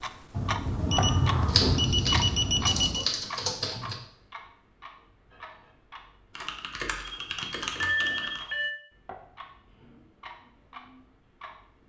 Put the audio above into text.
(no speech)